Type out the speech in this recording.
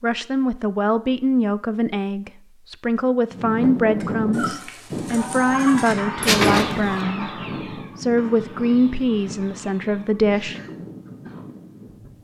Rush them with the well-beaten yolk of an egg, sprinkle with fine breadcrumbs, and fry in butter to a light brown. Serve with green peas in the center of the dish.